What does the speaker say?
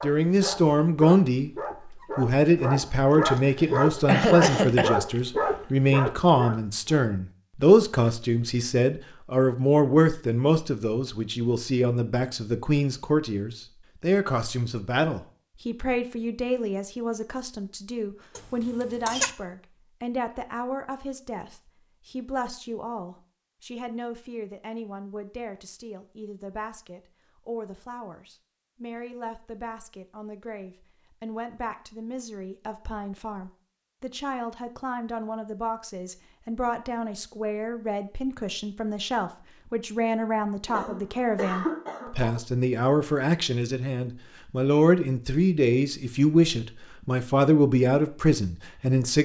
During this storm, Gondi, who had it in his power to make it most unpleasant for the jesters, remained calm and stern. "Those costumes," he said, "are of more worth than most of those which you will see on the backs of the queen's courtiers. They are costumes of battle." He prayed for you daily, as he was accustomed to do when he lived at Eichberg, and at the hour of his death he blessed you all. She had no fear that anyone would dare to steal either the basket or the flowers. Mary left the basket on the grave and went back to the misery of Pine Farm. The child had climbed on one of the boxes and brought down a square red pincushion from the shelf which ran around the top of the caravan. "Past, and the hour for action is at hand. My lord, in 3 days, if you wish it, my father will be out of prison, and in 6